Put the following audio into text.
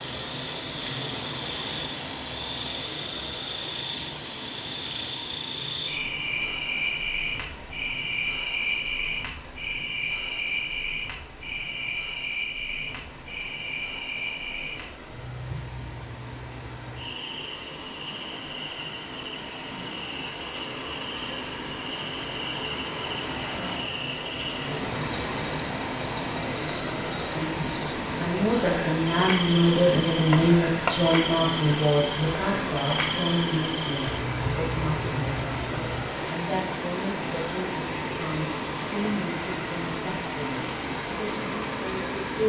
Noted in the name of John Martin was the Catholic from the and that woman was